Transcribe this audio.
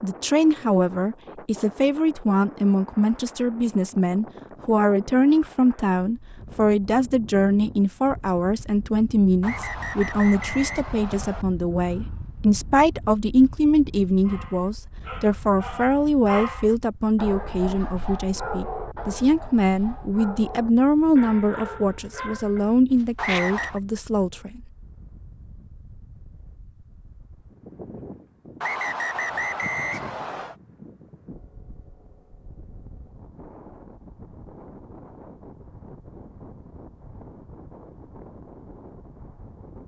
The train, however, is a favorite one among Manchester businessmen who are returning from town, for it does the journey in 4 hours and 20 minutes with only 3 stoppages upon the way. In spite of the inclement evening it was, therefore fairly well filled upon the occasion of which I speak. This young man, with the abnormal number of watches, was alone in the carriage of the slow train.